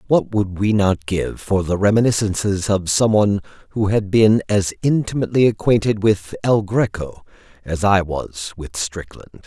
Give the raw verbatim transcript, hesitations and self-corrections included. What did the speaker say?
What would we not give for the reminiscences of someone who had been as intimately acquainted with El Greco as I was with Strickland?